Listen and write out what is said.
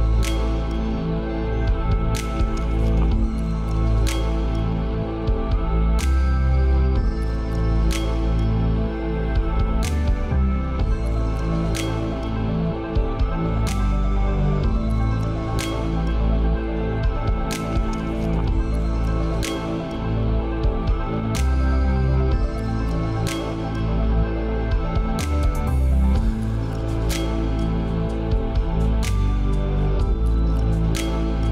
(no speech)